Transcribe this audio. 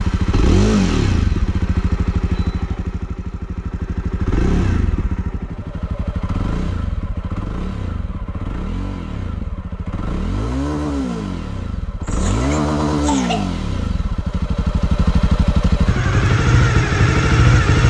(no speech)